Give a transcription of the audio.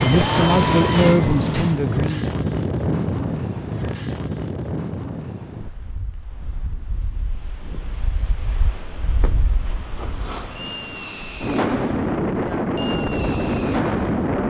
Mr. Michael Irvin's Tender Green.